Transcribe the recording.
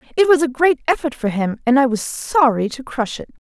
It was a great effort for him, and I was sorry to crush it.